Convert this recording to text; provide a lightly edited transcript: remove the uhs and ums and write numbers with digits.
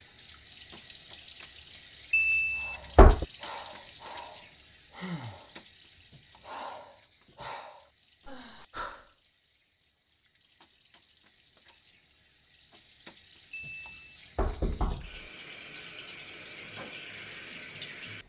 (no speech)